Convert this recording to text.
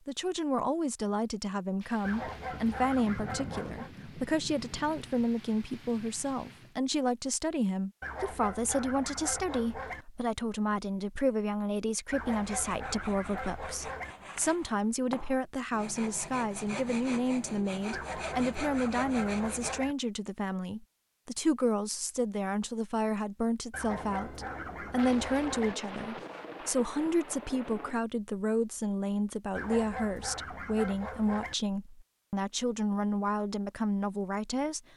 The children were always delighted to have him come, and Fanny in particular, because she had a talent for mimicking people herself, and she liked to study him. Your father said he wanted to study, but I told him I didn't approve of young ladies creeping out of sight to pore over books. Sometimes he would appear at the house in disguise and give a new name to the maid, and appear in the dining room as a stranger to the family. The two girls stood there until the fire had burnt itself out, and then turned to each other. So hundreds of people crowded the roads and lanes about Leah Hurst, waiting and watching. Now children run wild and become novel writers,